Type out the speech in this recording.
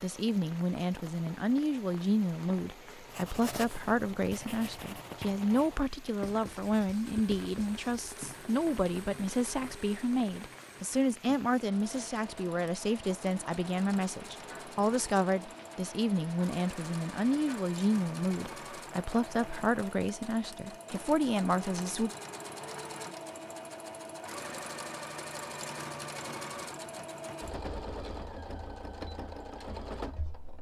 This evening, when Aunt was in an unusually genial mood, I plucked up Heart of Grace and asked her. She has no particular love for women, indeed, and trusts nobody but Mrs. Saxby, her maid. As soon as Aunt Martha and Mrs. Saxby were at a safe distance, I began my message. All discovered. This evening, when Aunt was in an unusually genial mood, I plucked up Heart of Grace and asked her. Get 40 Aunt Marthas and swoop.